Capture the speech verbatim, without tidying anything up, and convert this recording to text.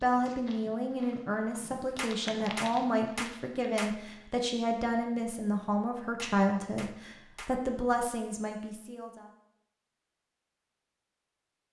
Belle had been kneeling in an earnest supplication that all might be forgiven that she had done amiss in the home of her childhood, that the blessings might be sealed up.